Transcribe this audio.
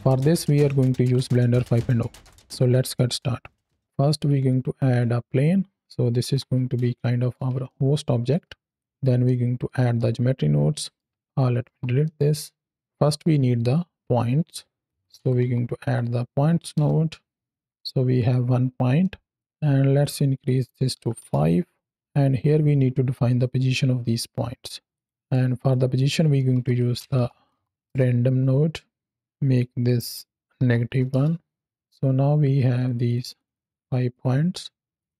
For this we are going to use Blender 5.0. So let's get started. First we're going to add a plane. So this is going to be kind of our host object. Then we're going to add the geometry nodes. Let me delete this. First we need the points. So we're going to add the points node. So we have 1 point, and let's increase this to 5. And here we need to define the position of these points. And for the position we're going to use the random node. Make this -1. So now we have these 5 points.